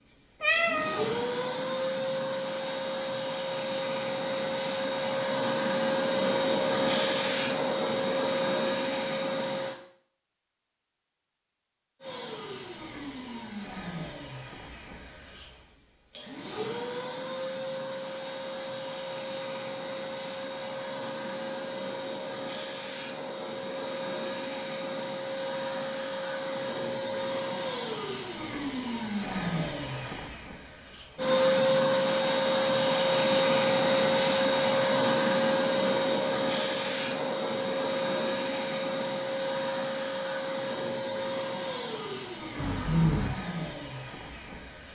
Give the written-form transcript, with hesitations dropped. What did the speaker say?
(no speech)